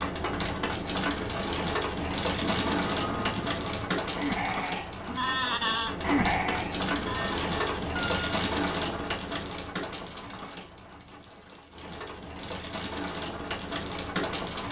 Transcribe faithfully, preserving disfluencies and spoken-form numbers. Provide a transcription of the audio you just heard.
(no speech)